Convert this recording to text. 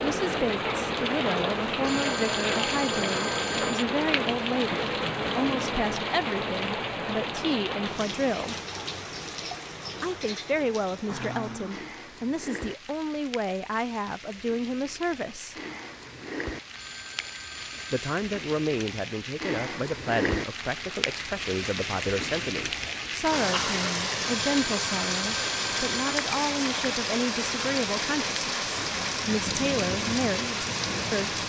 Mrs. Bates, the widow of a former vicar of Highbury, was a very old lady, almost past everything but tea and quadrille. "I think very well of Mr. Elton, and this is the only way I have of doing him a service." The time that remained had been taken up by the planning of practical expressions of the popular sentiment. Sorrow came, a gentle sorrow, but not at all in the shape of any disagreeable consciousness. Miss Taylor married, her